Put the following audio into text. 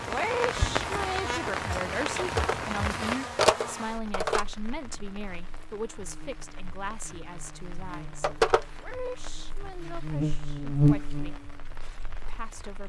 Where's my sugar cutter, Darcy? went on the cleaner, smiling in a fashion meant to be merry, but which was fixed and glassy as to his eyes. Where's my little fish? Wife Kitty passed over